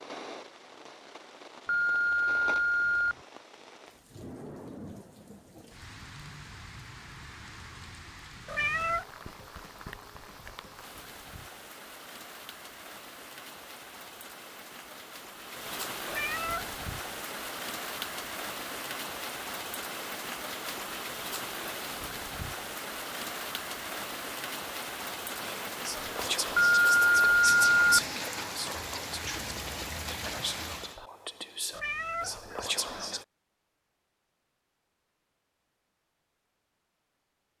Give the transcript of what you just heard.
(no speech)